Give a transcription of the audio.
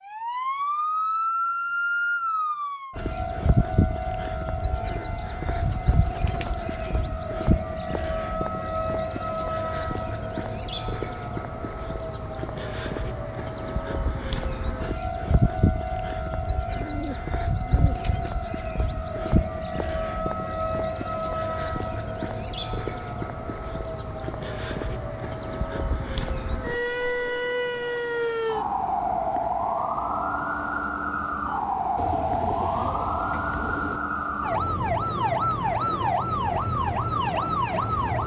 (no speech)